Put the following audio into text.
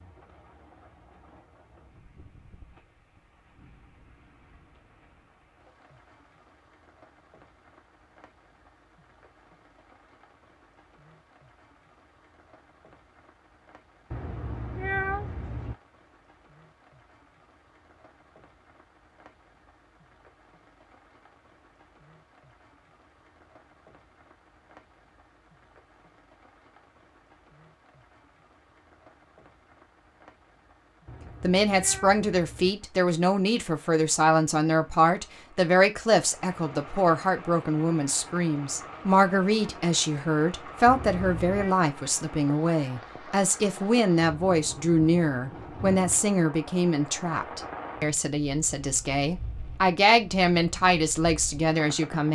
The men had sprung to their feet. There was no need for further silence on their part. The very cliffs echoed the poor, heartbroken woman's screams. Marguerite, as she heard, felt that her very life was slipping away, as if when that voice drew nearer, when that singer became entrapped. "Here, citoyen," said Desgas. "I gagged him and tied his legs together as you come